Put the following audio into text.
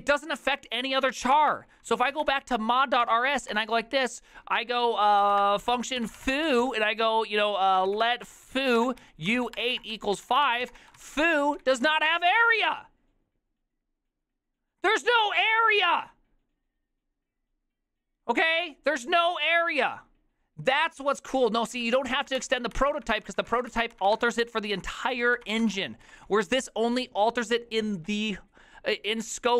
it doesn't affect any other char. So if I go back to mod.rs and I go like this, I go function foo, and I go, you know, let foo u8 equals 5. Foo does not have area. There's no area. Okay? There's no area. That's what's cool. No, see, you don't have to extend the prototype because the prototype alters it for the entire engine, whereas this only alters it in scope.